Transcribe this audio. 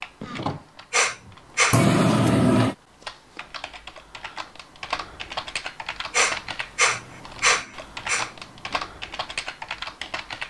(no speech)